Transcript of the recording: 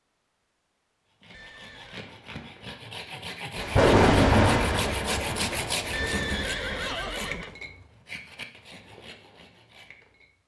(no speech)